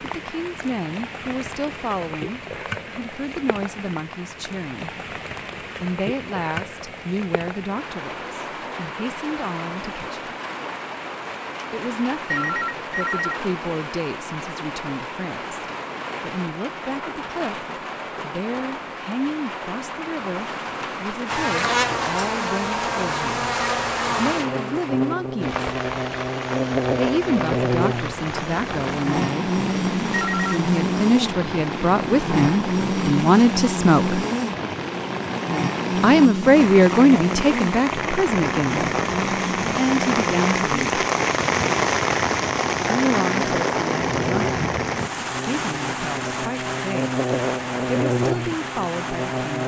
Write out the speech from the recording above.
But the king's men, who were still following, had heard the noise of the monkeys cheering, and they at last knew where the doctor was, and hastened on to catch him. It was nothing but the decree bore date since his return to France, but when he looked back at the cliff, there, hanging across the river, was a bridge already fledgling, made of living monkeys. They even got the doctor some tobacco one day, when he had finished what he had brought with him and wanted to smoke. "I am afraid we are going to be taken back to prison again," and he began to weep. Coming along towards the edge of Monkey, thinking himself quite safe, they were still being followed by the king